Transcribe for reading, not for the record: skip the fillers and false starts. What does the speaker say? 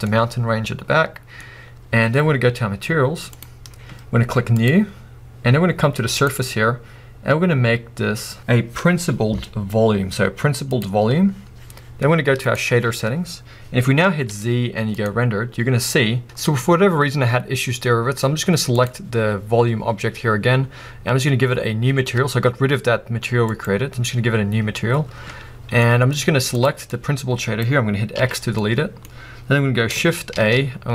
the mountain range at the back. And then we're going to go to our materials. We're going to click new, and then we're going to come to the surface here, and we're going to make this a principled volume. So principled volume. Then we're going to go to our shader settings. And if we now hit Z and you go rendered, you're going to see, so for whatever reason I had issues there with it, so I'm just going to select the volume object here again. And I'm just going to give it a new material. So I got rid of that material we created. I'm just going to give it a new material. And I'm just going to select the principled shader here. I'm going to hit X to delete it. Then I'm going to go Shift A.